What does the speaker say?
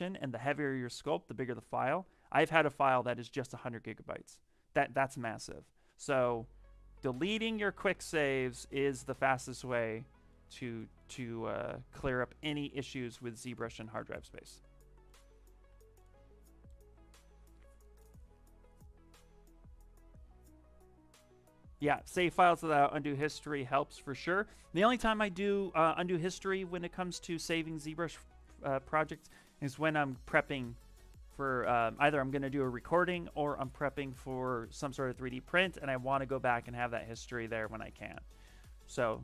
and the heavier your sculpt, the bigger the file. I've had a file that is just 100 gigabytes. That's massive. So deleting your quick saves is the fastest way to clear up any issues with ZBrush and hard drive space. Yeah, save files without undo history helps for sure. The only time I do undo history when it comes to saving ZBrush projects is when I'm prepping for either I'm going to do a recording or I'm prepping for some sort of 3D print, and I want to go back and have that history there when I can. So